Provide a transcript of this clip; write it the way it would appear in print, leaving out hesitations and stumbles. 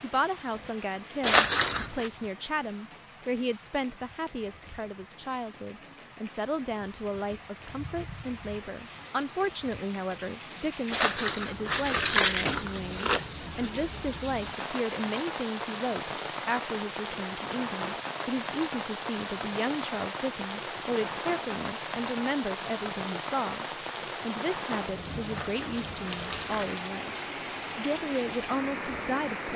He bought a house on Gad's Hill, a place near Chatham, where he had spent the happiest part of his childhood, and settled down to a life of comfort and labor. Unfortunately, however, Dickens had taken a dislike to American ways, and this dislike appeared in many things he wrote after his return to England. It is easy to see that the young Charles Dickens noted carefully and remembered everything he saw, and this habit was of great use to him all his life. Berryer would almost have died of